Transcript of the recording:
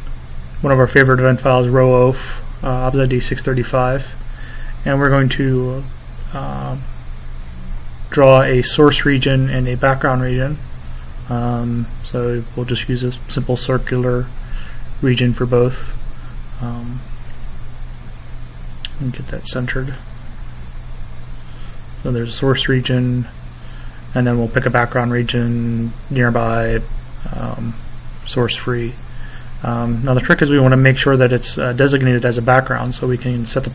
one of our favorite event files, rowof opsid 635, and we're going to draw a source region and a background region. So we'll just use a simple circular region for both, and get that centered. So there's a source region, and then we'll pick a background region nearby, source free. Now the trick is we want to make sure that it's designated as a background, so we can set the